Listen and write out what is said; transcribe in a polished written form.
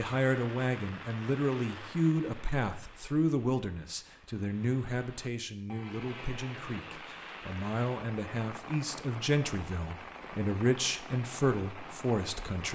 hired a wagon and literally hewed a path through the wilderness to their new habitation near Little Pigeon Creek, 1.5 miles east of Gentryville, in a rich and fertile forest country.